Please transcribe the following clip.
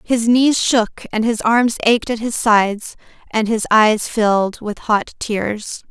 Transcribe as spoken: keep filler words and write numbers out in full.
His knees shook, and his arms ached at his sides, and his eyes filled with hot tears.